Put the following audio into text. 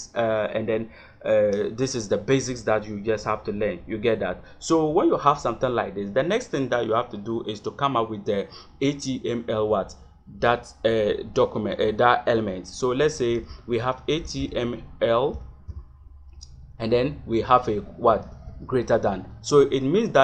and then this is the basics that you just have to learn. You get that? So when you have something like this, the next thing that you have to do is to come up with the HTML that document, that element. So let's say we have HTML and then we have a greater than. So it means that